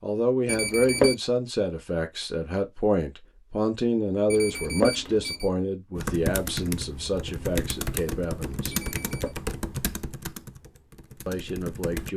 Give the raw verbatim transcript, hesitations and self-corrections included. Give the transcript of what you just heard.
Although we had very good sunset effects at Hut Point, Ponting and others were much disappointed with the absence of such effects at Cape Evans. Of Lake